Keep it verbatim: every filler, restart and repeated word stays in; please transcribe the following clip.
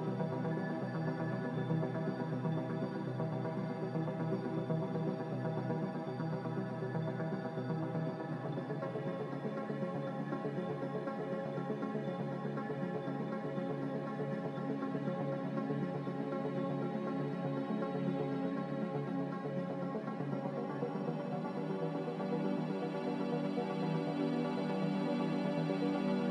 (no speech)